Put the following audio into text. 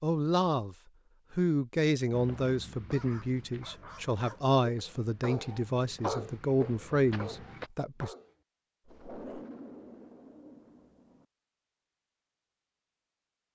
O love, who, gazing on those forbidden beauties, shall have eyes for the dainty devices of the golden frames that